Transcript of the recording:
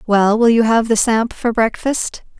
Well, will you have the samp for breakfast?